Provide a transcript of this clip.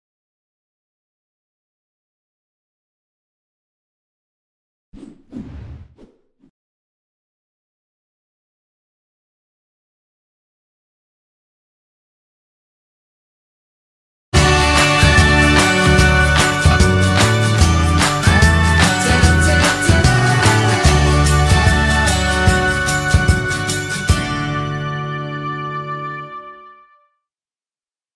(no speech)